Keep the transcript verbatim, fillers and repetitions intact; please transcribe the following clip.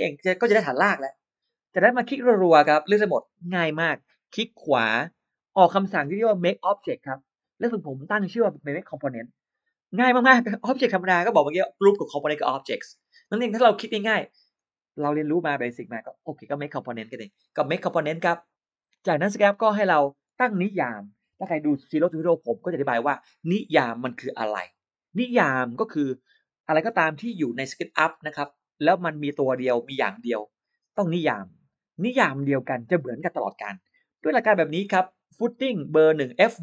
เองก็จะได้ฐานรากแล้วจากนั้นมาคลิกรัวๆครับเลือกได้หมดง่ายมากคลิกขวาออกคำสั่งที่เรียกว่า make object ครับแล้วถึงผมตั้งชื่อว่า make component ง่ายมากๆ object ธรรมดาก็บอกเมื่อกี้ group กับ component กับ objects นั่นเองถ้าเราคิดง่ายๆเราเรียนรู้มาเบสิกมาก็โอเคก็ make component กันเองกับ make component ครับจากนั้นครับก็ให้เราตั้งนิยามถ้าใครดู Zero to Hero ผมก็จะอธิบายว่านิยามมันคืออะไรนิยามก็คืออะไรก็ตามที่อยู่ใน SketchUp นะครับแล้วมันมีตัวเดียวมีอย่างเดียวต้องนิยามนิยามเดียวกันจะเหมือนกันตลอดกาลด้วยหลักการแบบนี้ครับ footing เบอร์หนึ่ง F